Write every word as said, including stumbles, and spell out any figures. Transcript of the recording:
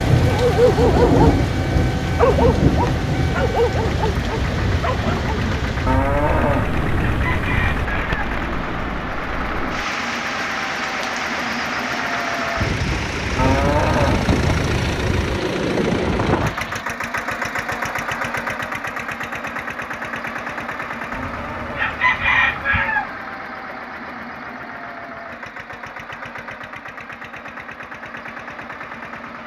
(no speech)